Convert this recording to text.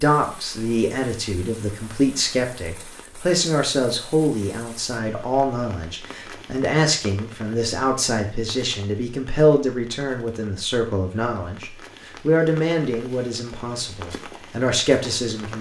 adopt the attitude of the complete skeptic, placing ourselves wholly outside all knowledge, and asking from this outside position to be compelled to return within the circle of knowledge, we are demanding what is impossible, and our skepticism can